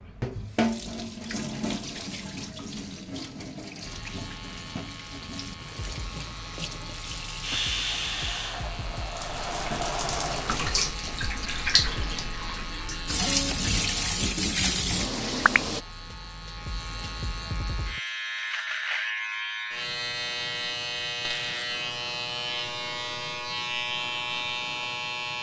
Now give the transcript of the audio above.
(no speech)